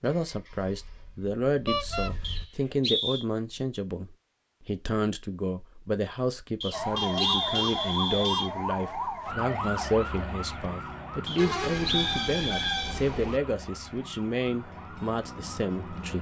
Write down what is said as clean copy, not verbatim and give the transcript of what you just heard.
Rather surprised, the lawyer did so, thinking the old man changeable. He turned to go, but the housekeeper, suddenly becoming endowed with life, flung herself in his path. It leaves everything to Bernard, save the legacies which remain much the same.